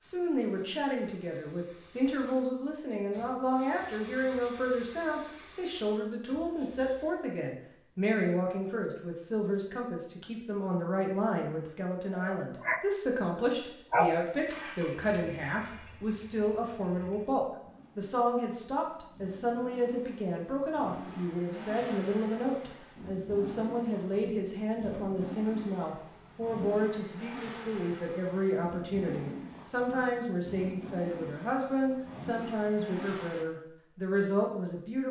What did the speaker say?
Soon they were chatting together, with intervals of listening, and not long after, hearing no further sound, they shouldered the tools and set forth again, Mary walking first, with Silver's compass to keep them on the right line with Skeleton Island. This accomplished, the outfit, though cut in half, was still a formidable bulk. The song had stopped as suddenly as it began, broken off, you would have said, in the middle of a note, as though someone had laid his hand upon the singer's mouth, forbore to speak disbelief at every opportunity. Sometimes Mercedes sided with her husband, sometimes with her brother. The result was a beautiful